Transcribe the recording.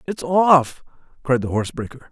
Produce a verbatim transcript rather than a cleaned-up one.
It's off!" cried the horsebreaker.